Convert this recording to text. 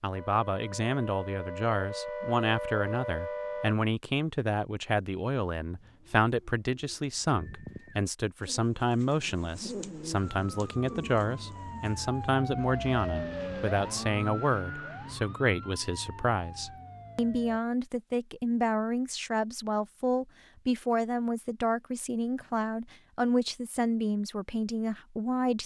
Ali Baba examined all the other jars, one after another, and when he came to that which had the oil in, found it prodigiously sunk, and stood for some time motionless, sometimes looking at the jars, and sometimes at Morgiana, without saying a word, so great was his surprise. Beyond the thick embowering shrubs, while full before them was the dark receding cloud, on which the sunbeams were painting a wide